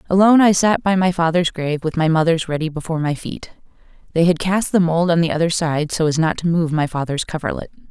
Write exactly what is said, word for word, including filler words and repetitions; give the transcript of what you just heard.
Alone I sat by my father's grave with my mother's ready before my feet. They had cast the mold on the other side so as not to move my father's coverlet.